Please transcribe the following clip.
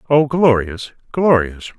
Oh, glorious, glorious!